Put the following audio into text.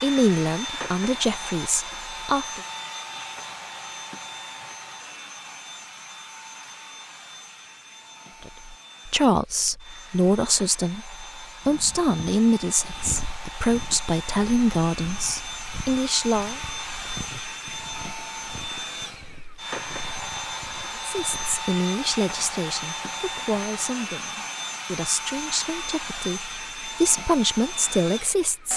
in England under Jeffreys. Charles, Lord Ossulston, owned Stanley in Middlesex, approached by Italian guardians. English law exists in English legislation requires some women. With a strange longevity, this punishment still exists.